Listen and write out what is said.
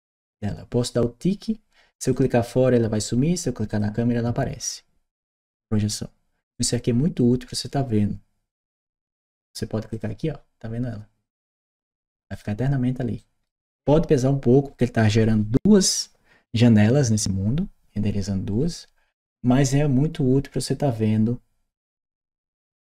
dela. Eu posso dar o tique, se eu clicar fora ela vai sumir, se eu clicar na câmera ela aparece. Projeção. Isso aqui é muito útil para você estar vendo. Você pode clicar aqui, ó, tá vendo ela? Vai ficar eternamente ali. Pode pesar um pouco, porque ele está gerando duas janelas nesse mundo, renderizando duas, mas é muito útil para você estar vendo